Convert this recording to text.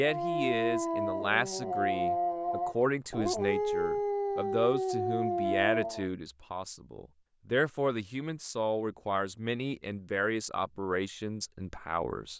Yet he is in the last degree, according to his nature, of those to whom beatitude is possible. Therefore the human soul requires many and various operations and powers.